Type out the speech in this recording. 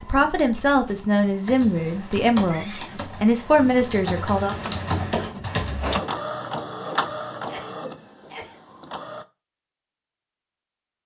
The prophet himself is known as Zimrud, the emerald, and his 4 ministers are called